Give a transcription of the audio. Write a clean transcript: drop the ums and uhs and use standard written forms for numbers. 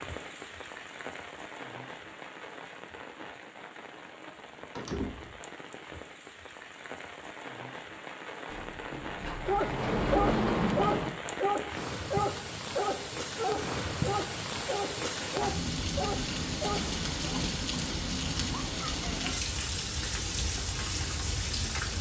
(no speech)